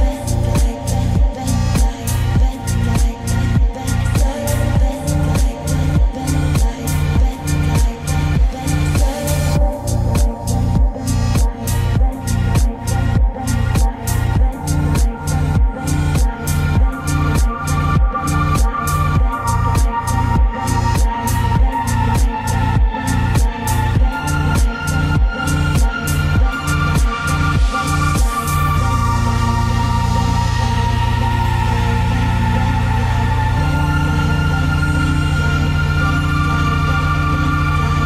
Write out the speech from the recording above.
(no speech)